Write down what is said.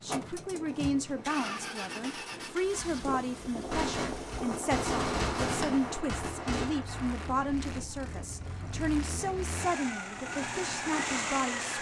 She quickly regains her balance, however, frees her body from the pressure, and sets off with sudden twists and leaps from the bottom to the surface, turning so suddenly that the fish snatcher's body